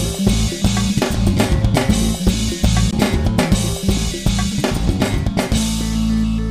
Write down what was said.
(no speech)